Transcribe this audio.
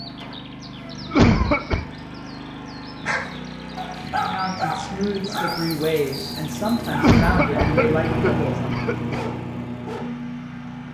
Found in smooth, slippery ways, and sometimes found it in the light pebbles.